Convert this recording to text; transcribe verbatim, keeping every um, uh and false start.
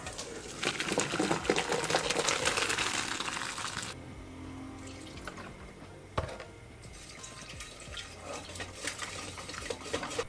(no speech)